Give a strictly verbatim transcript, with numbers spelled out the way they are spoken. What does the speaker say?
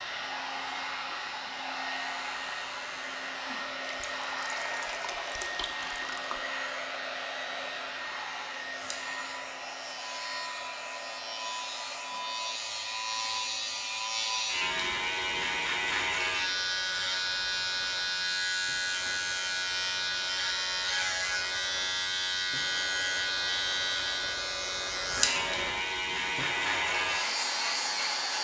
(no speech)